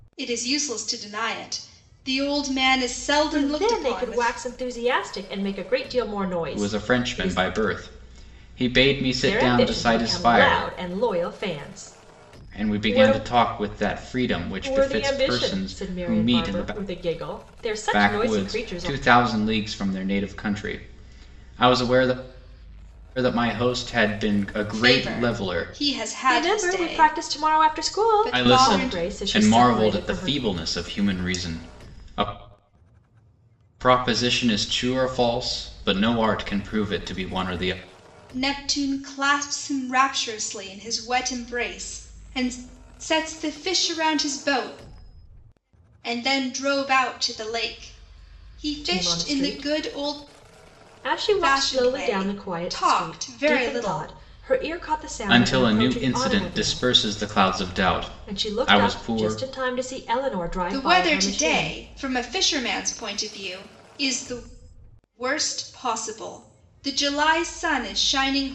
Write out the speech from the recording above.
It is useless to deny it. The old man is seldom looked upon. Then they could wax enthusiastic and make a great deal more noise. He was a Frenchman by birth. He bade me sit down beside his fire. Loud and loyal fans. And we began to talk with that freedom which befits persons who meet in the backwoods, 2,000 leagues from their native country. I was aware that my host had been a great leveler. He has had his day. We practice tomorrow after school. I listened and marveled at the feebleness of human reason. A proposition is true or false, but no art can prove it to be one or the other. Neptune clasps him rapturously in his wet embrace, and sets the fish around his boat, and then drove out to the lake. He fished in the good old As she walked slowly down the quiet street, very little. Her ear caught the sound until a new incident disperses the clouds of doubt. And she looked up just in time to see Eleanor drive by. The weather today, from a fisherman's point of view, is the worst possible. The July sun is shining